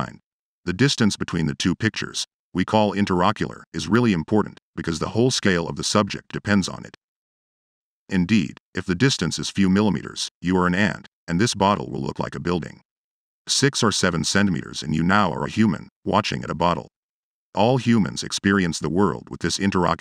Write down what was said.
The distance between the two pictures, we call interocular, is really important because the whole scale of the subject depends on it. Indeed, if the distance is few millimeters, you are an ant, and this bottle will look like a building. 6 or 7 centimeters and you now are a human, watching at a bottle. All humans experience the world with this interocular